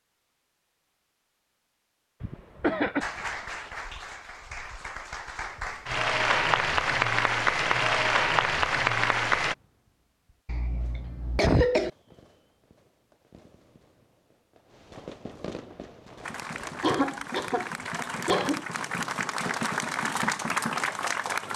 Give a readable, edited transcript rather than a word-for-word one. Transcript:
(no speech)